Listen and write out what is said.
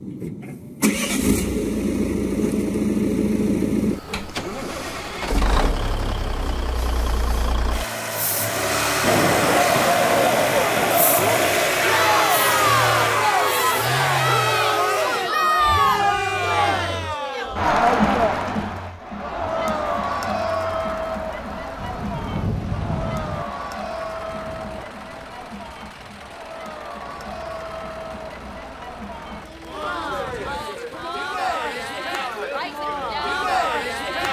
(no speech)